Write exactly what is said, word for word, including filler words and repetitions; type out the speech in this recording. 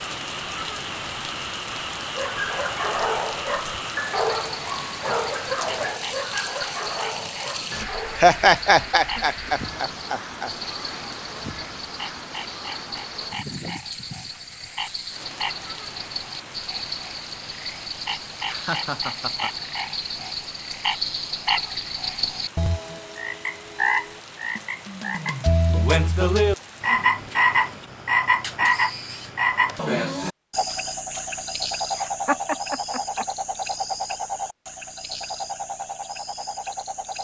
When's the little